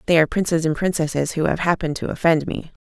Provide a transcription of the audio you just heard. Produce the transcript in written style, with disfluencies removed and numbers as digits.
They are princes and princesses who have happened to offend me.